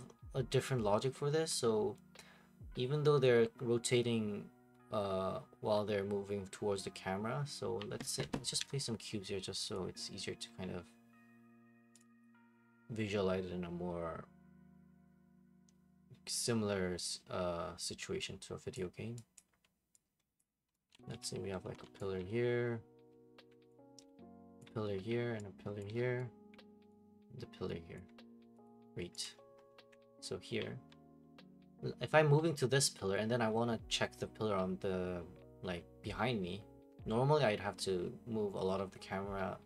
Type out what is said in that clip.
a different logic for this. So even though they're rotating while they're moving towards the camera, so let's just place some cubes here just so it's easier to kind of visualize it in a more similar situation to a video game. Let's say we have like a pillar here, a pillar here, and a pillar here, and a pillar here. Great. So here, if I'm moving to this pillar and then I want to check the pillar on the behind me, normally I'd have to move a lot of the camera